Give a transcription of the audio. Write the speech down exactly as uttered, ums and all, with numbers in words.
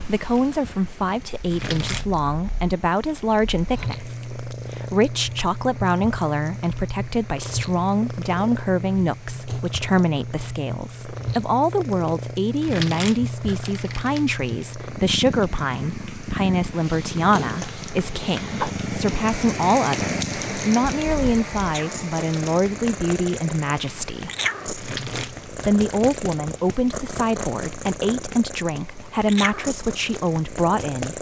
The cones are from five to eight inches long and about as large in thickness. Rich chocolate brown in color and protected by strong, down-curving nooks, which terminate the scales. Of all the world's eighty or ninety species of pine trees, the sugar pine, Pinus lambertiana, is king, surpassing all others, not merely in size, but in lordly beauty and majesty. Then the old woman opened the sideboard and ate and drank, had a mattress which she owned brought in,